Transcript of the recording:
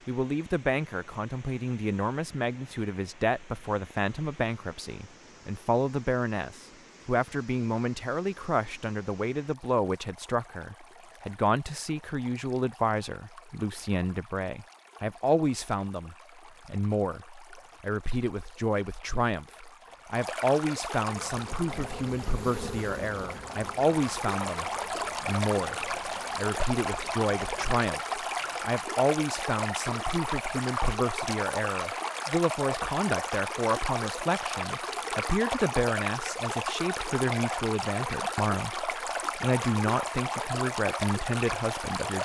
We will leave the banker contemplating the enormous magnitude of his debt before the phantom of bankruptcy, and follow the Baroness, who after being momentarily crushed under the weight of the blow which had struck her, had gone to seek her usual advisor, Lucien Debray. I have always found them, and more. I repeat it with joy, with triumph. I have always found some proof of human perversity or error. I have always found them, and more. I repeat it with joy, with triumph. I have always found some proof of human perversity or error. Villefort's conduct, therefore, upon reflection, appeared to the Baroness as if shaped for their mutual advantage tomorrow, and I do not think you can regret the intended husband of your